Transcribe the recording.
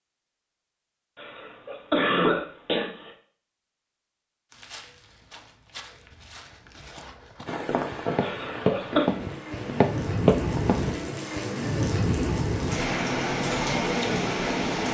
(no speech)